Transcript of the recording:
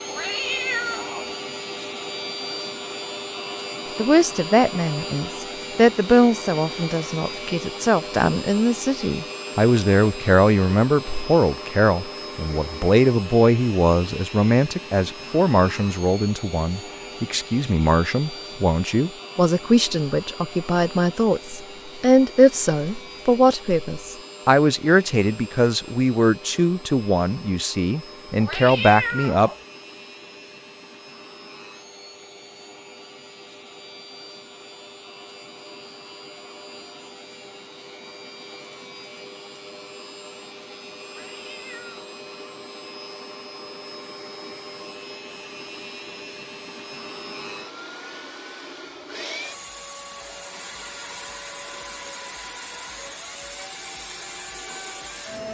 The worst of that matter is that the bill so often does not get itself done in the city. I was there with Carol, you remember? Poor old Carol. And what a blade of a boy he was, as romantic as 4 Marshams rolled into one. Excuse me, Marsham, won't you? Was a question which occupied my thoughts. And if so, for what purpose? I was irritated because we were 2 to 1, you see, and Carol backed me up.